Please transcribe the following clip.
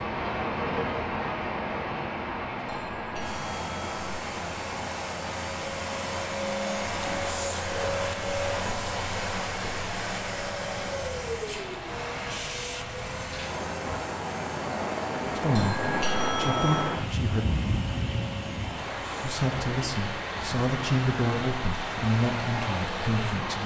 Tom, she thought she heard who sat to listen, saw the chamber door open and a light enter with perfume to